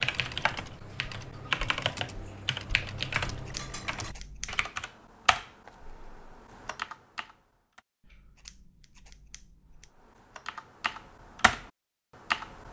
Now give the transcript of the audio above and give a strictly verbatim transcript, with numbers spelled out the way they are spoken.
(no speech)